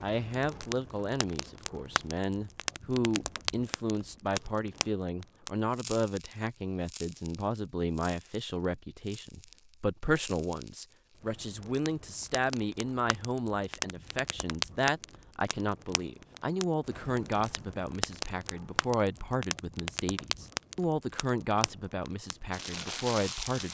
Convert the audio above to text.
I have political enemies, of course, men who, influenced by party feeling, are not above attacking methods and possibly my official reputation, but personal ones, wretches willing to stab me in my home life and affections, that I cannot believe. I knew all the current gossip about Mrs. Packard before I had parted with Miss Davies.